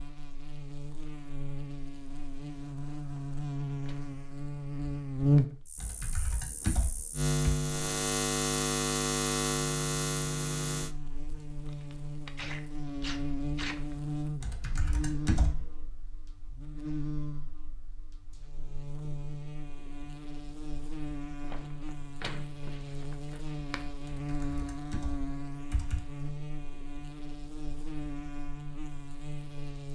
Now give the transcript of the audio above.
(no speech)